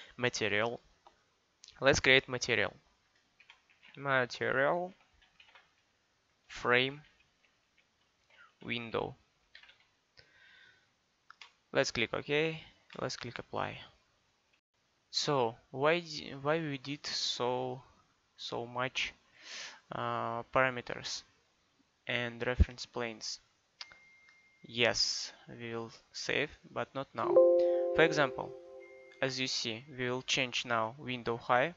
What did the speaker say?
material. Let's create material. Material frame window. Let's click OK. Let's click apply. So why we did so much parameters and reference planes? Yes, we will save, but not now. For example, as you see, we will change now window height